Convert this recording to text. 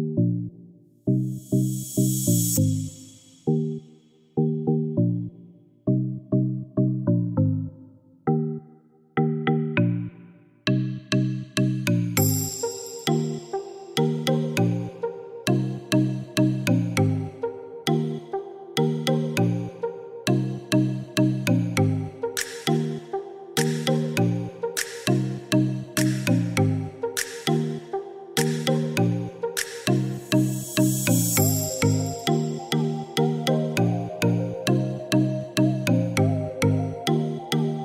(no speech)